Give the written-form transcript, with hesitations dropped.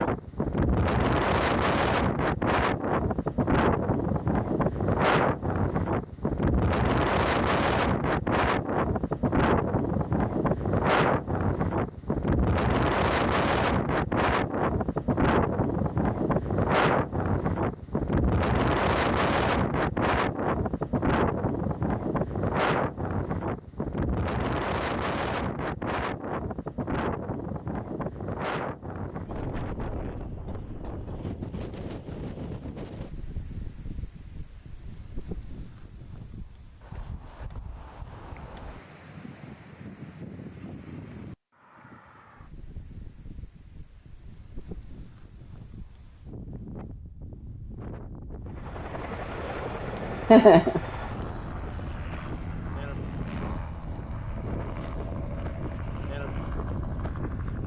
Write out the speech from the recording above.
(no speech)